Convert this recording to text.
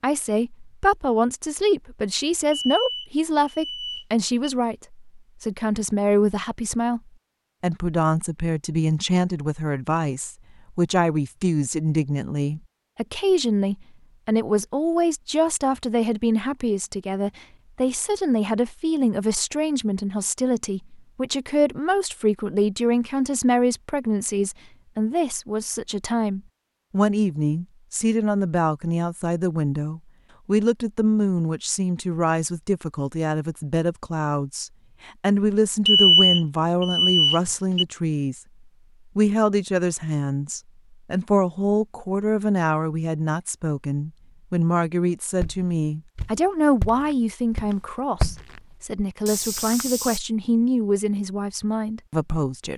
I say, Papa wants to sleep, but she says, no, he's laughing. And she was right, said Countess Mary with a happy smile. And Prudence appeared to be enchanted with her advice, which I refused indignantly. Occasionally, and it was always just after they had been happiest together, they suddenly had a feeling of estrangement and hostility, which occurred most frequently during Countess Mary's pregnancies, and this was such a time. One evening, seated on the balcony outside the window, we looked at the moon, which seemed to rise with difficulty out of its bed of clouds, and we listened to the wind violently rustling the trees. We held each other's hands, and for a whole quarter of an hour we had not spoken, when Marguerite said to me, I don't know why you think I'm cross, said Nicholas, replying to the question he knew was in his wife's mind. Opposed it.